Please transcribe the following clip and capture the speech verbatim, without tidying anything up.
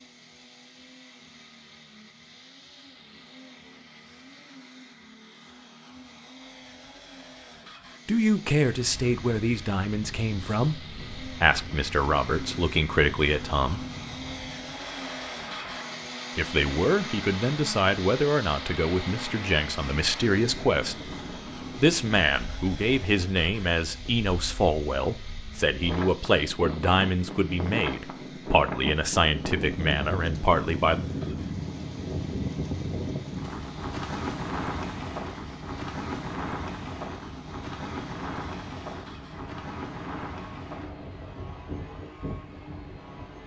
"Do you care to state where these diamonds came from?" asked Mister Roberts, looking critically at Tom. If they were, he could then decide whether or not to go with Mister Jenks on the mysterious quest. This man, who gave his name as Enos Folwell, said he knew a place where diamonds could be made, partly in a scientific manner and partly by